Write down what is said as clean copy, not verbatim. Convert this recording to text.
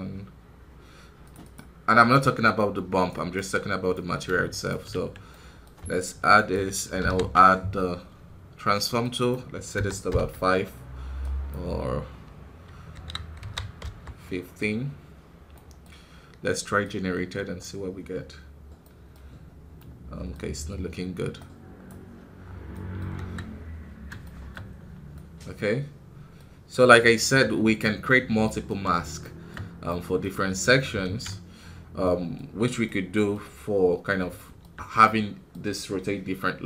And I'm not talking about the bump, I'm just talking about the material itself. So let's add this, and I will add the transform tool. Let's set this to about 5 or 15. Let's try generated and see what we get. Okay, it's not looking good. Okay, so like I said, we can create multiple masks for different sections, which we could do for kind of having this rotate differently.